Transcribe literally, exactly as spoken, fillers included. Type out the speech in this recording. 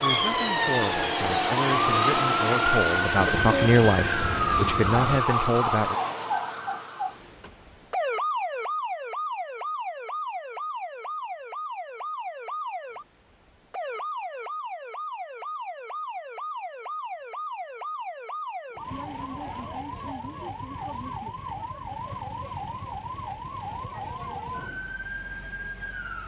There is nothing horrible that has ever been written or told about the Buccaneer life, which could not have been told about it.